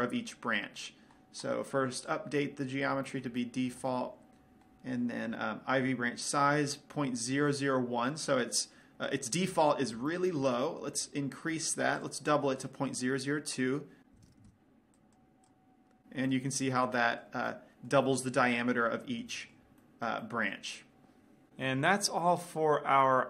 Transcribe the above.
of each branch. So first update the geometry to be default, and then Ivy branch size 0.001, so its default is really low. Let's increase that. Let's double it to 0.002, and you can see how that doubles the diameter of each branch. And that's all for our